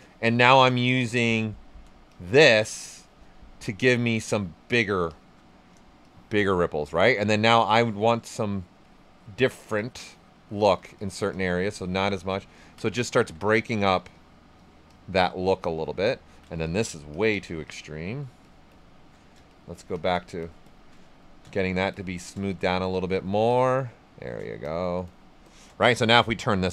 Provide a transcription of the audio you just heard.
And now I'm using this to give me some bigger ripples, right? And then now I would want some different look in certain areas, so not as much. So it just starts breaking up that look a little bit. And then this is way too extreme. Let's go back to getting that to be smoothed down a little bit more. There you go. Right, so now if we turn this